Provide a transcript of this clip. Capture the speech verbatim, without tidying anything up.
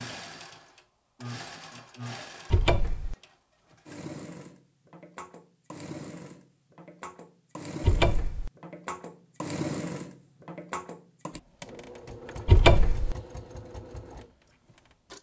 (no speech)